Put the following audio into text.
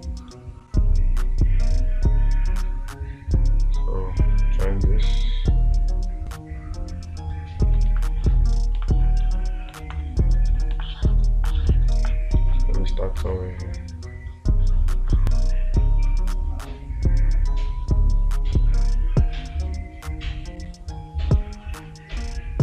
So join this. Let me start somewhere here.